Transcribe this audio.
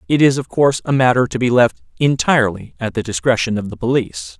It is, of course, a matter to be left entirely at the discretion of the police.